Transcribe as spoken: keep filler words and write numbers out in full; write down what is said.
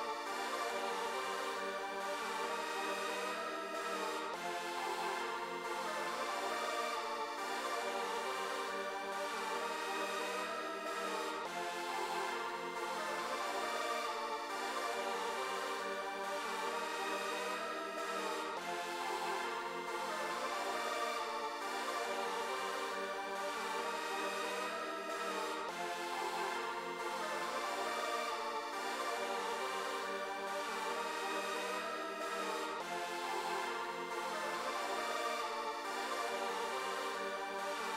(no speech)